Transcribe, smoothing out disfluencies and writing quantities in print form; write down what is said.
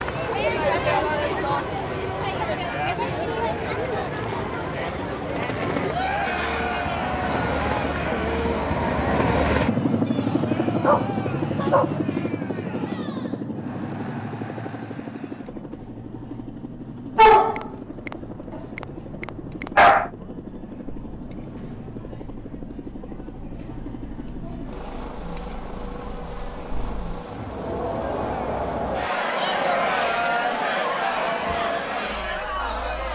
(no speech)